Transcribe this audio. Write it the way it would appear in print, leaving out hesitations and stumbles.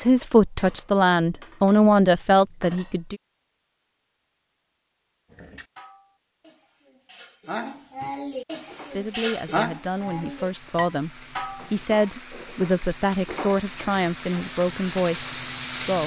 his foot touched the land, Onawanda felt that he could do. Visibly as they had done when he first saw them. He said, with a pathetic sort of triumph in his broken voice, "Go."